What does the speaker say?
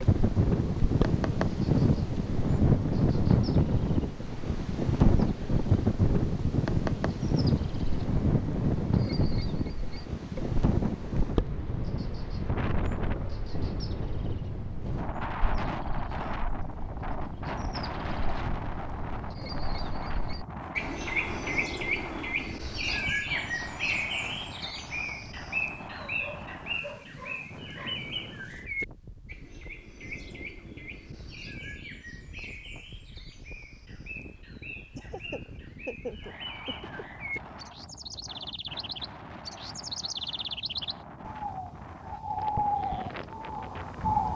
(no speech)